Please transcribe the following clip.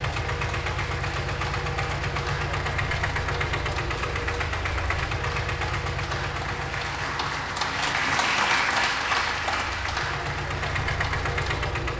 (no speech)